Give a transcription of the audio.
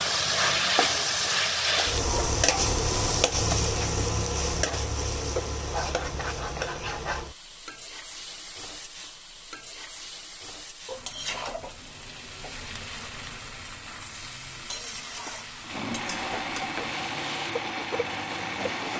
(no speech)